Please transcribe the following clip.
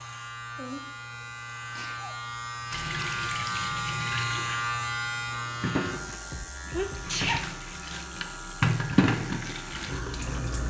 Mm.